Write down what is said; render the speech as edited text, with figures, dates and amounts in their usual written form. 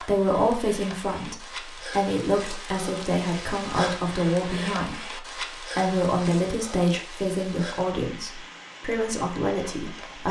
They were all facing front, and it looked as if they had come out of the wall behind, and were on the little stage facing the audience. Appearance of reality.